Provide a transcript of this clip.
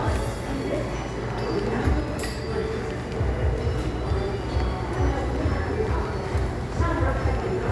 (no speech)